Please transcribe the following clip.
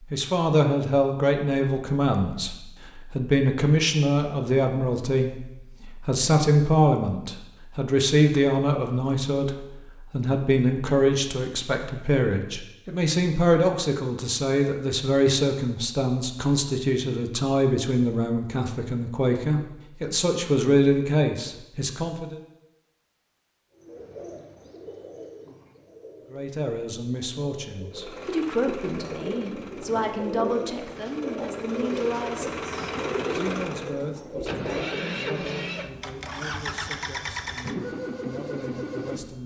His father had held great naval commands, had been a Commissioner of the Admiralty, had sat in Parliament, had received the honour of knighthood, and had been encouraged to expect a peerage. It may seem paradoxical to say that this very circumstance constituted a tie between the Roman Catholic and the Quaker; yet such was really the case. His confidence in great errors and misfortunes. Could you quote them to me, so I can double-check them as the need arises? Zeno's birth put him in the company of the great noblest subjects in the modelling of the Western